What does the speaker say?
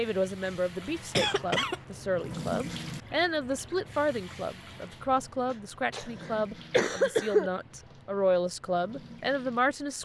David was a member of the Beefsteak Club, the Surly Club, and of the Split Farthing Club, of the Cross Club, the Scratch Penny Club, of the Seal Nut, a Royalist Club, and of the Martinus